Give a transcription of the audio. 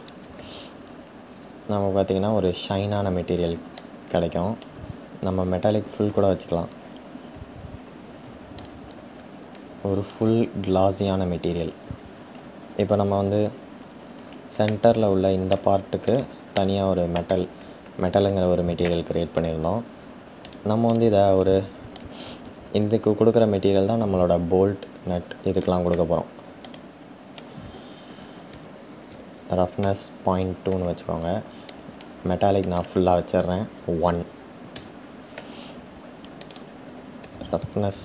நமக்கு பார்த்திங்கன்னா ஒரு ஷைனான மெட்டீரியல் கிடைக்கும். நம்ம மெட்டாலிக் ஃபுல் கூட வச்சுக்கலாம். ஒரு ஃபுல் கிளாஸியான மெட்டீரியல். இப்போ நம்ம வந்து சென்டரில் உள்ள இந்த பார்ட்டுக்கு தனியாக ஒரு மெட்டலுங்கிற ஒரு மெட்டீரியல் க்ரியேட் பண்ணியிருந்தோம். நம்ம வந்து இதை ஒரு இதுக்கு கொடுக்குற மெட்டீரியல் தான் நம்மளோட போல்ட் நட் இதுக்கெலாம் கொடுக்க போகிறோம். ரஃப்னஸ் 0.2ன்னு வச்சுக்கோங்க. மெட்டாலிக் நான் ஃபுல்லாக வச்சிடுறேன் 1. ரஃப்னஸ்